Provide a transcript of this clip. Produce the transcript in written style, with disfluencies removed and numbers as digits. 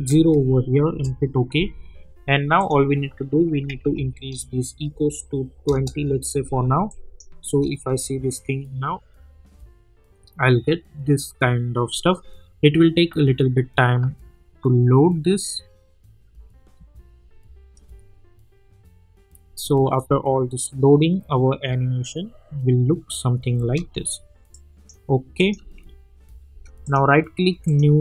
0 over here and hit OK. And now all we need to do, we need to increase these echoes to 20, let's say for now. So if I see this thing now, I'll get this kind of stuff. It will take a little bit time to load this. So after all this loading, our animation will look something like this. Okay. Now right click new